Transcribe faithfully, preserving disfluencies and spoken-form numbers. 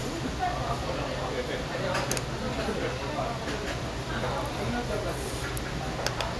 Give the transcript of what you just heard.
(no speech)